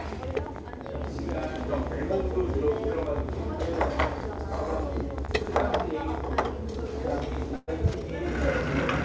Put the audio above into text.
(no speech)